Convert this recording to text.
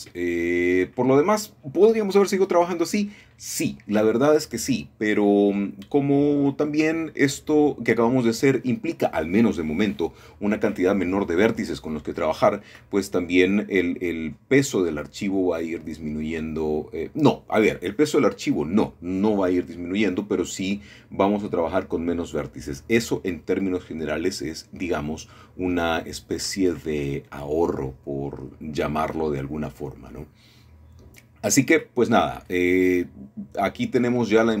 Por lo demás, ¿podríamos haber seguido trabajando así? Sí, la verdad es que sí, pero como también esto que acabamos de hacer implica, al menos de momento, una cantidad menor de vértices con los que trabajar, pues también el peso del archivo va a ir disminuyendo. El peso del archivo no va a ir disminuyendo, pero sí vamos a trabajar con menos vértices. Eso en términos generales es, digamos, una especie de ahorro, por llamarlo de alguna forma, ¿no? Así que, pues nada, aquí tenemos ya la